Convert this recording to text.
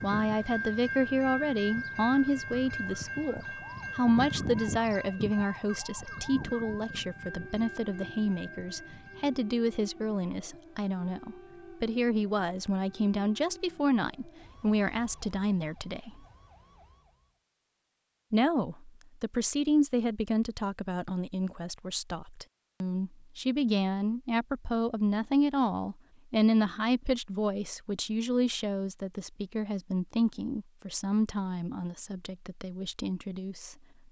Why, I've had the vicar here already, on his way to the school. How much the desire of giving our hostess a teetotal lecture for the benefit of the haymakers had to do with his earliness, I don't know. But here he was when I came down just before 9, and we are asked to dine there today. No, the proceedings they had begun to talk about on the inquest were stopped. She began, apropos of nothing at all, and in the high-pitched voice which usually shows that the speaker has been thinking for some time on the subject that they wish to introduce.